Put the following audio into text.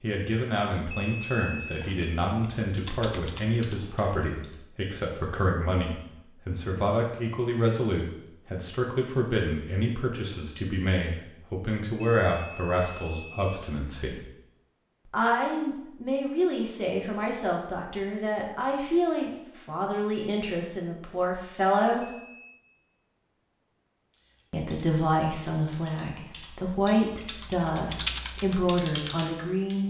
He had given out in plain terms that he did not intend to part with any of his property, except for current money, and Servadac, equally resolute, had strictly forbidden any purchases to be made, hoping to wear out the rascal's obstinacy. "I may really say for myself, doctor, that I feel a fatherly interest in the poor fellow." At the device on the flag, the white dove embroidered on the green